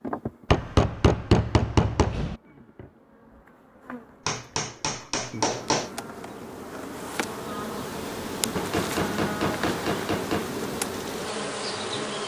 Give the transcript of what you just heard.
(no speech)